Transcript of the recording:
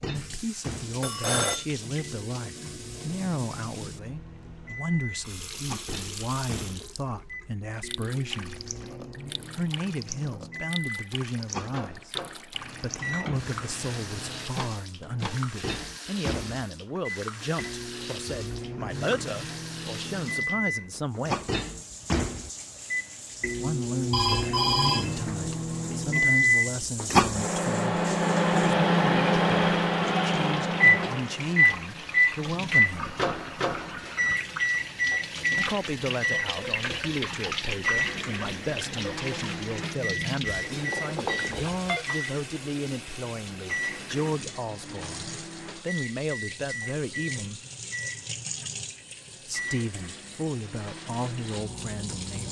In a piece of the old valley, she had lived a life, narrow outwardly, wondrously deep and wide in thought and aspiration. Her native hills bounded the vision of her eyes, but the outlook of the soul was far and unhindered. Any other man in the world would have jumped, or said, "My murder," or shown surprise in some way. One learns that over time. Sometimes the lesson is changed and unchanging to welcome him. I copied the letter out on heliotrope paper in my best imitation of the old fellow's handwriting and signed it. Yours devotedly and imploringly, George Osborne. Then we mailed it that very evening. Stephen, fully about all his old friends and neighbors.